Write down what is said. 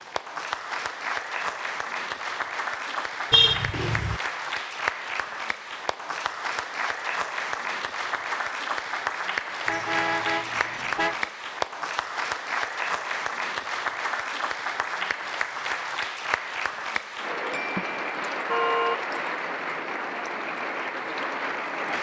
(no speech)